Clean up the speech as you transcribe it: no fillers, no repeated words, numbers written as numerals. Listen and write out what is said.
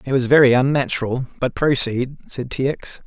It was very unnatural, but proceed, said TX.